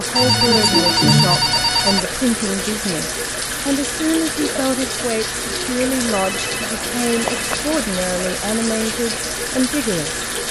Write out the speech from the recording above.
whole burden of the shop and the printing business, and as soon as he felt his weight securely lodged, he became extraordinarily animated and vigorous.